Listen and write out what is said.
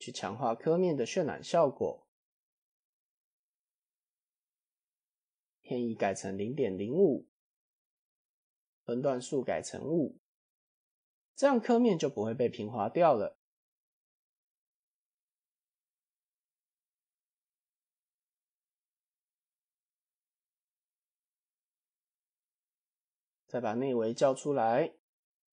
去强化刻面的渲染效果。偏移改成 0.05， 分段数改成5，这样刻面就不会被平滑掉了。再把内围叫出来，